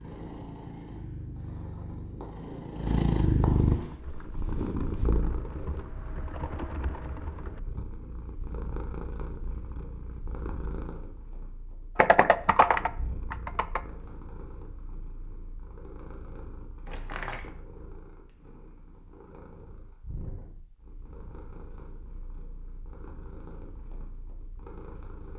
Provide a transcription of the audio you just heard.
(no speech)